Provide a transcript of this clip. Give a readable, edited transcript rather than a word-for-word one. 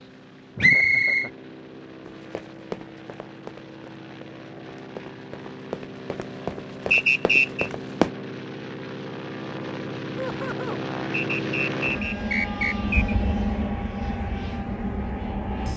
(no speech)